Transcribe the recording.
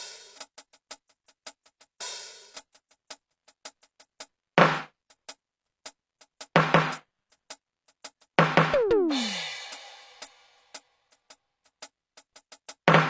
(no speech)